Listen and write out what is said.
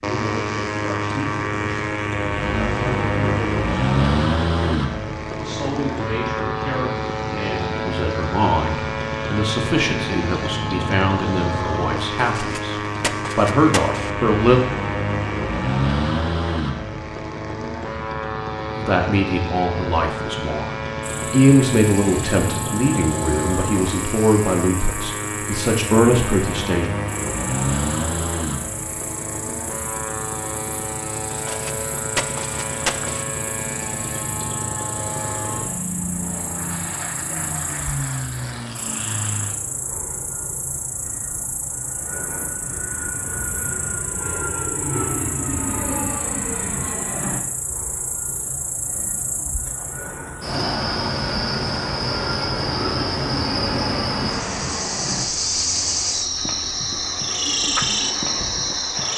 Solely the nature, character of man was ever wrong, and the sufficiency that was to be found in them for a wife's happiness. But her daughter, her little, that meeting all her life was marred. Eames made a little attempt at leaving the room, but he was implored by Lupex with such earnest protestation.